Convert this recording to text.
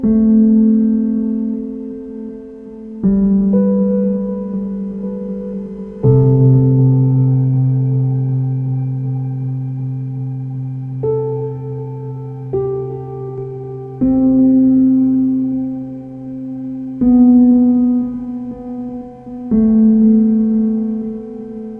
(no speech)